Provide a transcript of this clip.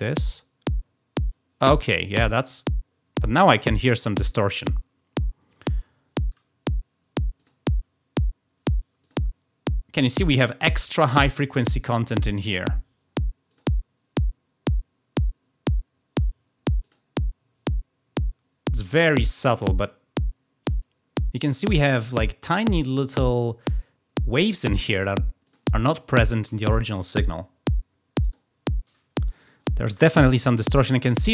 this. Okay, yeah, that's... But now I can hear some distortion. Can you see we have extra high frequency content in here? It's very subtle, but you can see we have like tiny little waves in here that are not present in the original signal. There's definitely some distortion. I can see